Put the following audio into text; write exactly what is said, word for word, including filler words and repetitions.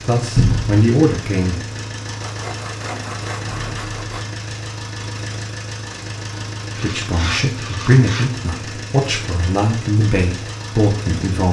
That's when the order came. Ship's bar ship, bring it in, watch for a lamp in the bay, brought them involved.